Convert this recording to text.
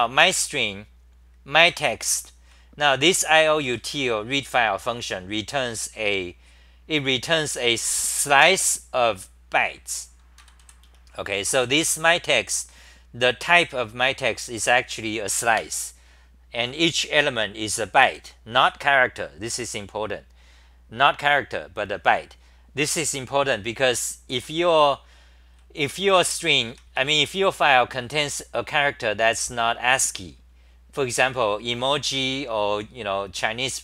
my string, my text. Now this IOUTIL read file function returns a slice of bytes. Okay, so this my text, the type of my text is actually a slice, and each element is a byte, not character. This is important. Not character, but a byte. This is important because if your string, if your file contains a character that's not ASCII, for example, emoji or Chinese